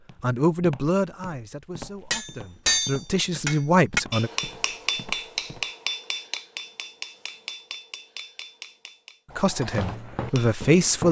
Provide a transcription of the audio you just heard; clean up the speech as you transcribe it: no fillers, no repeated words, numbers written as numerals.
and over the blurred eyes that were so often surreptitiously wiped on accosted him with a face full